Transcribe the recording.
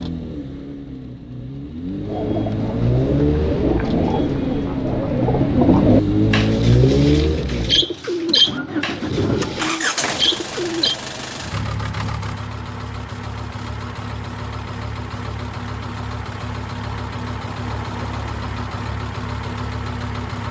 (no speech)